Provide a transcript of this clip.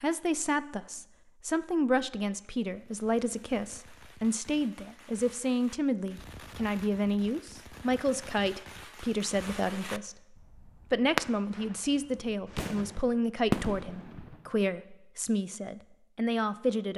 As they sat thus, something brushed against Peter as light as a kiss, and stayed there, as if saying timidly, "Can I be of any use?" "Michael's kite," Peter said without interest. But next moment he had seized the tail and was pulling the kite toward him. "Queer," Smee said, and they all fidgeted